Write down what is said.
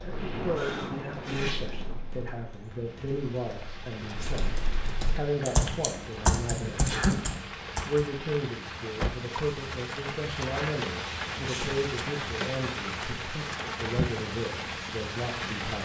We have research did happen with many rocks and stones having got swamped in our imagination. We retain these here for the purpose of refreshing our memory and to create the future energy to keep the regular world where it ought to be tied.